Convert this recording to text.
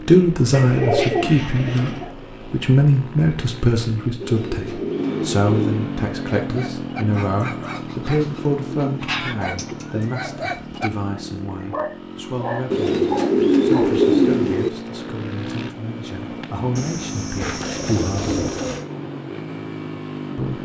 Dual desires for keeping that which many meritorious persons wish to obtain. Solmes and tax collectors in a row appear before the firm preparing their master device and way to swell the revenue. Temperance Custodians discovered in Central Asia a whole nation appeared who harbour it.